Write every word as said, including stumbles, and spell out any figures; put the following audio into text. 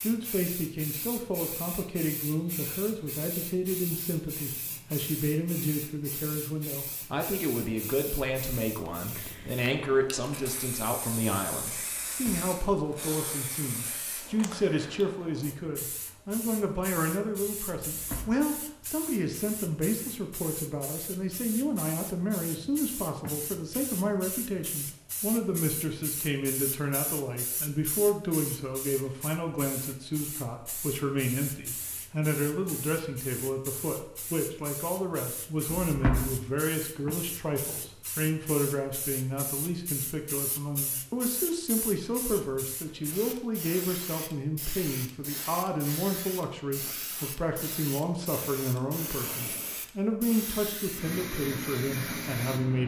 Jude's face became so full of complicated gloom that hers was agitated in sympathy as she bade him adieu through the carriage window. I think it would be a good plan to make one and anchor it some distance out from the island. Seeing how puzzled Thorfinn seemed, Jude said as cheerfully as he could, I'm going to buy her another little present. Well, somebody has sent some baseless reports about us, and they say you and I ought to marry as soon as possible for the sake of my reputation. One of the mistresses came in to turn out the light, and before doing so gave a final glance at Sue's cot, which remained empty, and at her little dressing table at the foot, which, like all the rest, was ornamented with various girlish trifles, framed photographs being not the least conspicuous among them. But was Sue simply so perverse that she willfully gave herself and him pain for the odd and mournful luxury of practicing long suffering in her own person, and of being touched with tender pity for him, and having made